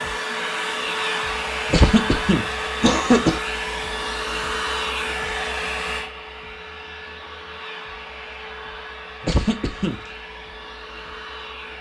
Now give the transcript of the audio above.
(no speech)